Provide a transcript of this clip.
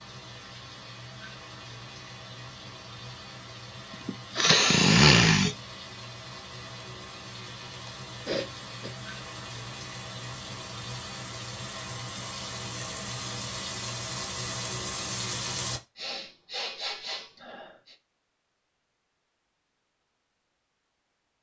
(no speech)